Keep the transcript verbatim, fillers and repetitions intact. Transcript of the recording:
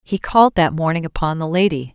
he called that morning upon the lady.